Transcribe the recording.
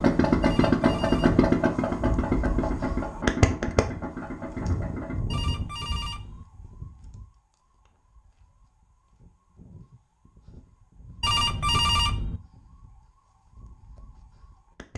(no speech)